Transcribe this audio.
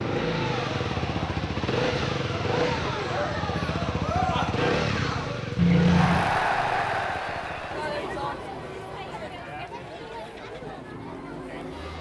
(no speech)